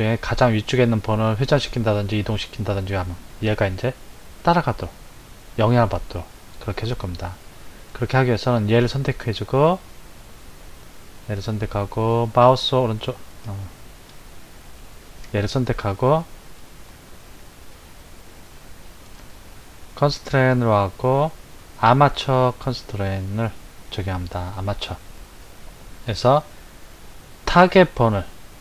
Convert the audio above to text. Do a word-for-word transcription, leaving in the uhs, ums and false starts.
중에 가장 위쪽에 있는 번호를 회전시킨다든지 이동시킨다든지 하면 얘가 이제 따라가도록 영향을 받도록 그렇게 해줄 겁니다. 그렇게 하기 위해서는 얘를 선택해주고 얘를 선택하고 마우스 오른쪽 어. 얘를 선택하고 컨스트레인으로 하고 아마추어 컨스트레인을 적용합니다. 아마추어 그래서 타겟 번호를